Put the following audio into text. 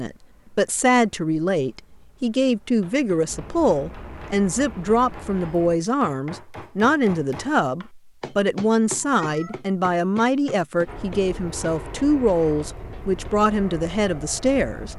but sad to relate, he gave too vigorous a pull, and Zip dropped from the boy's arms, not into the tub, but at one side, and by a mighty effort he gave himself 2 rolls, which brought him to the head of the stairs.